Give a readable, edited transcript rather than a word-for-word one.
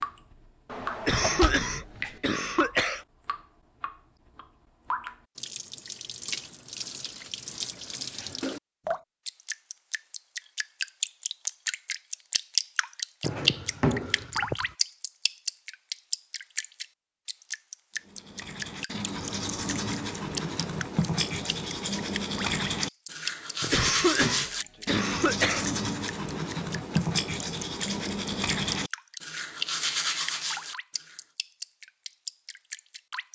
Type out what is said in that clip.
(no speech)